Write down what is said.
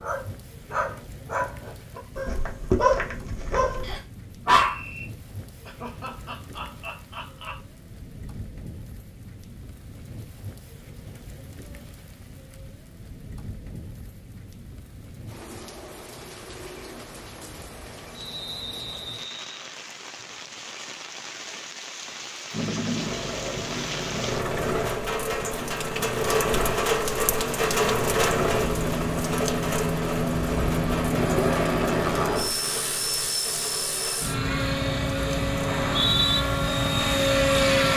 (no speech)